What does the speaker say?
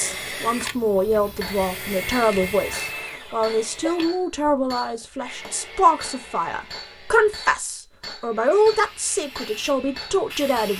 once more yelled the dwarf in a terrible voice, while his still more terrible eyes flashed sparks of fire. "Confess, or by all that's sacred it shall be tortured out of